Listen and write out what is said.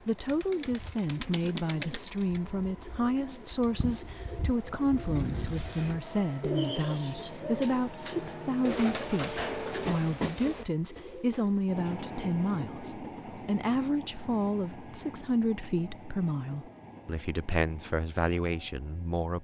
The total descent made by the stream from its highest sources to its confluence with the Merced in the valley is about 6,000 feet, while the distance is only about 10 miles, an average fall of 600 feet per mile. If you depend for his valuation more